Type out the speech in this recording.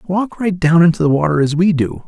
walk right down into the water as we do.